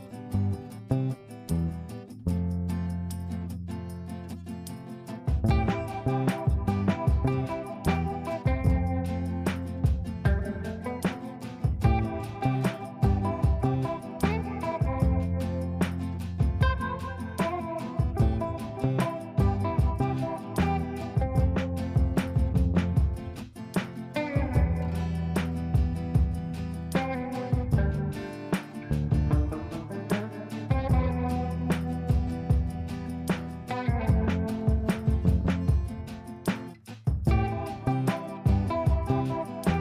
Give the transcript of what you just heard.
(no speech)